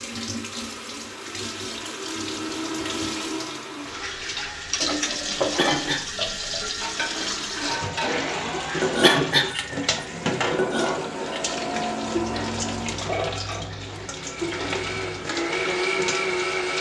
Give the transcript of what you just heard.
(no speech)